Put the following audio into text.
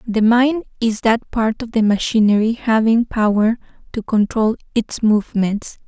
The mind is that part of the machinery having power to control its movements.